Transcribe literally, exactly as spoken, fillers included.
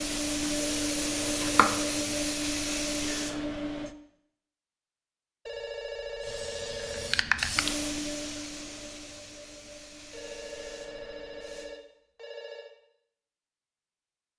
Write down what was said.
(no speech)